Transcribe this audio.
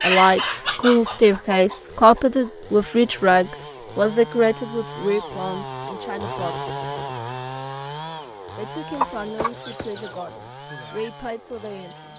A light, cool staircase, carpeted with rich rugs, was decorated with rare plants and china pots. They took him finally to the pleasure garden, where he paid for their entry.